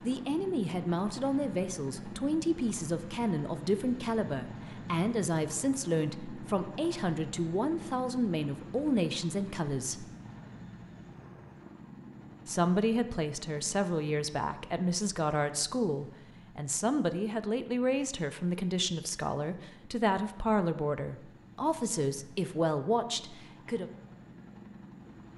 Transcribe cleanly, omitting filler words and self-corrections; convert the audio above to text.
The enemy had mounted on their vessels 20 pieces of cannon of different caliber, and as I have since learned, from 800 to 1,000 men of all nations and colors. Somebody had placed her several years back at Mrs. Goddard's school, and somebody had lately raised her from the condition of scholar to that of parlor boarder. Officers, if well watched, could